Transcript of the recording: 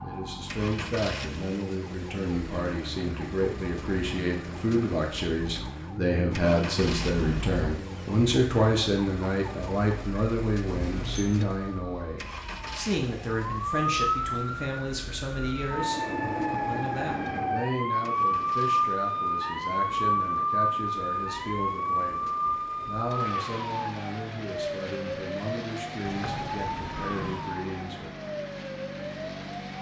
It's a strange fact that none of the returning parties seem to greatly appreciate the food luxuries they have had since their return. Once or twice in the night, a light northerly wind soon dying away. Seeing that there had been friendship between the families for so many years, who could complain of that? The laying out of the fish trap was his action, and the catches are his field of labor. Now, in a similar manner, he is spreading thermometer screens to get comparative readings with them.